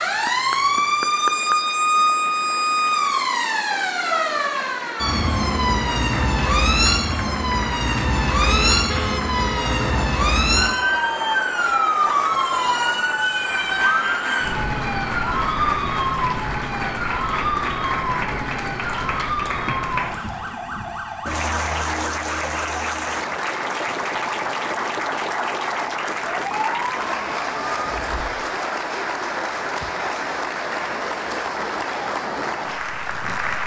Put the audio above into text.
(no speech)